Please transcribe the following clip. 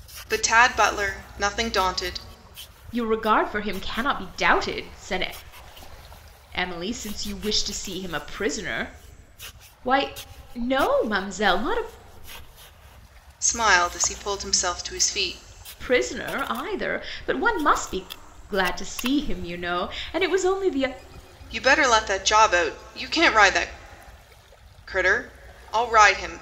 But Tad Butler, nothing daunted. "Your regard for him cannot be doubted," said Emily, "since you wish to see him a prisoner." "Why, no, mademoiselle, not a..." Smiled as he pulled himself to his feet. "Prisoner, either, but one must be glad to see him, you know, and it was only the..." "You better let that job out. You can't ride that critter." "I'll ride him,